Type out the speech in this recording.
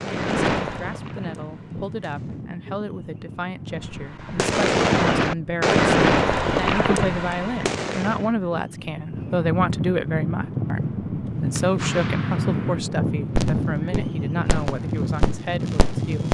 He grasped the nettle, pulled it up, and held it with a defiant gesture, in spite of the most unbearable sound. "Then you can play the violin." Not one of the lads can, though they want to do it very much. And so shook and hustled poor Stuffy that for a minute he did not know whether he was on his head or his heels.